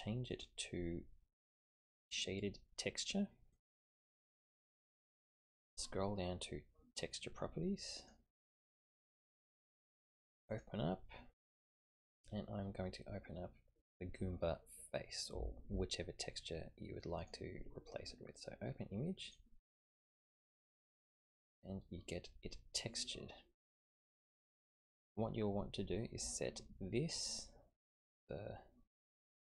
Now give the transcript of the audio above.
change it to shaded texture. Scroll down to texture properties. Open up, and I'm going to open up the Goomba face, or whichever texture you would like to replace it with. So open image, and you get it textured. What you'll want to do is set this, the